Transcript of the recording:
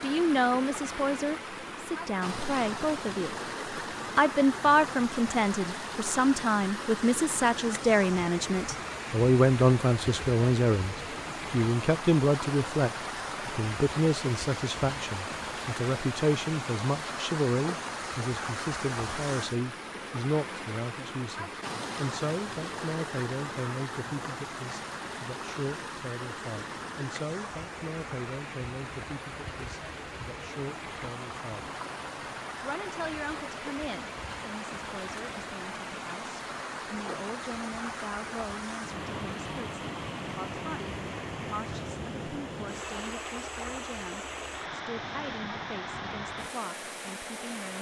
Do you know, Mrs. Poyser? Sit down, pray, both of you. I've been far from contented for some time with Mrs. Satchel's dairy management. Away went Don Francisco on his errand, using Captain Blood to reflect between bitterness and satisfaction that a reputation for as much chivalry as is consistent with piracy is not without its uses. And so, back to Maracaibo came those defeated victors of that short, terrible fight. Run and tell your uncle to come in, said Mrs. Poyser as they entered the house, and the old gentleman bowed low in answer to his curtsy, while Toddy, cautious of the pinafore stained with gooseberry jam, stood hiding her face against the clock and peeping round